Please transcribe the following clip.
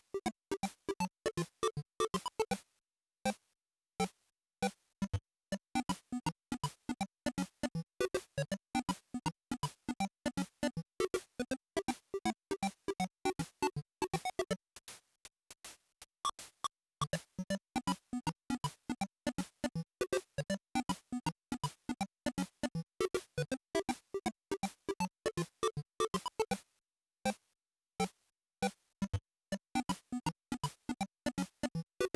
(no speech)